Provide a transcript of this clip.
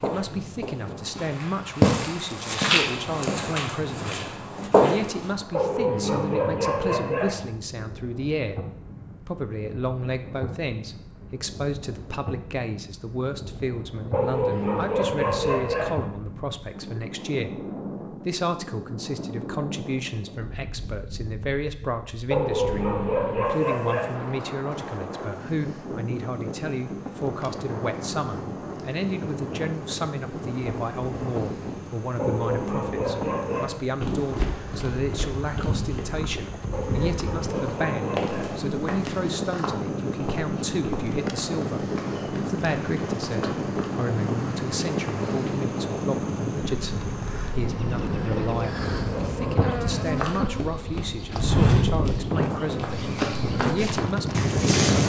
It must be thick enough to stand much rough usage of the sort which I'll explain presently, and yet it must be thin so that it makes a pleasant whistling sound through the air, probably at long leg both ends, exposed to the public gaze as the worst fieldsman in London. I've just read a serious column on the prospects for next year. This article consisted of contributions from experts in the various branches of industry, including one from a meteorological expert who, I need hardly tell you, forecasted a wet summer, and ended with a general summing up of the year by Old Moore, or one of the minor prophets. It must be unadorned so that it shall lack ostentation, and yet it must have a band, so that when you throw stones at it you can count 2 if you hit the silver. If the bad cricketer says, "I remember him to a century in 40 minutes off Lockwood and Richardson," he is nothing but a liar. It must be thick enough to stand much rough usage of the sort which I will explain presently, and yet it must be thin so